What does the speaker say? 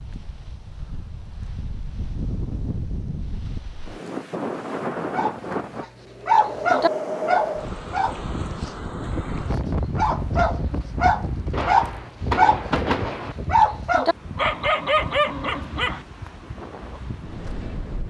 (no speech)